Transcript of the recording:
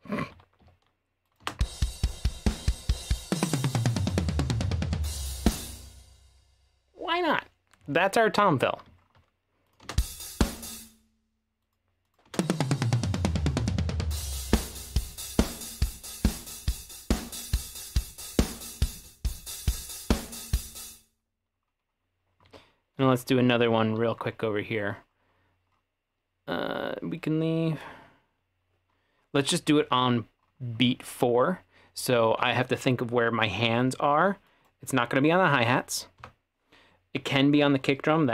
Why not? That's our tom fill. And let's do another one real quick over here. We can leave. Let's just do it on beat 4. So I have to think of where my hands are. It's not going to be on the hi-hats. It can be on the kick drum.